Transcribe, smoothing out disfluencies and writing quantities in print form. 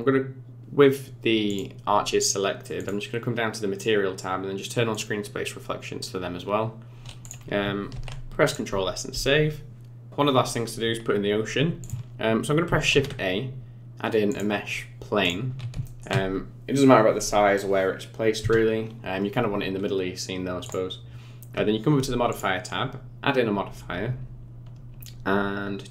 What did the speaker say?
With the arches selected, I'm just going to come down to the material tab and then just turn on screen space reflections for them as well. Press Ctrl S and save. One of the last things to do is put in the ocean. So I'm going to press Shift A, add in a mesh plane. It doesn't matter about the size or where it's placed really. You kind of want it in the middle of your scene though, I suppose. Then you come over to the modifier tab, add in a modifier, and